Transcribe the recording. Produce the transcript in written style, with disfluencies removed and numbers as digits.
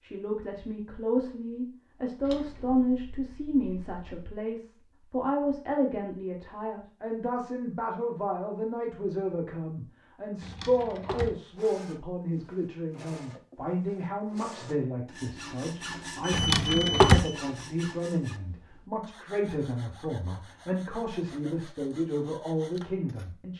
She looked at me closely, as though astonished to see me in such a place, for I was elegantly attired. And thus in battle vile the knight was overcome, and spawn all swarmed upon his glittering helm. Finding how much they liked this trudge, I secured a catapult from England, much greater than the former, and cautiously bestowed it over all the kingdom. And